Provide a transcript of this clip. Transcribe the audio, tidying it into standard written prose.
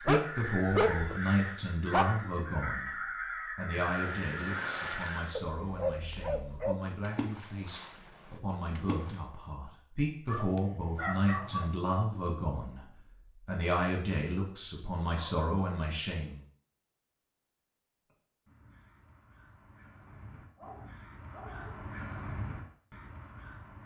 But before both night and love are gone, and the eye of day looks upon my sorrow and my shame, upon my blackened face, upon my burnt-up heart. Before both night and love are gone, and the eye of day looks upon my sorrow and my shame.